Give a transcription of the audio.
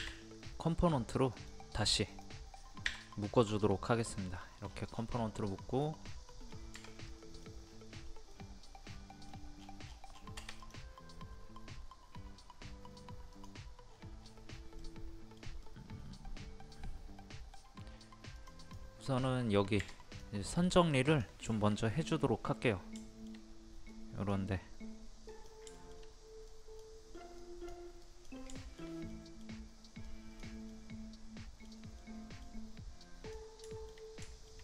컴포넌트로 다시 묶어주도록 하겠습니다. 이렇게 컴포넌트로 묶고 우선은 여기 선 정리를 좀 먼저 해주도록 할게요. 요런데